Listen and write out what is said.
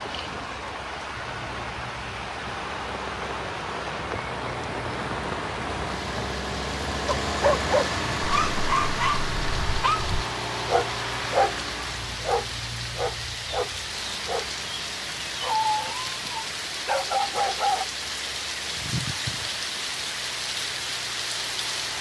(no speech)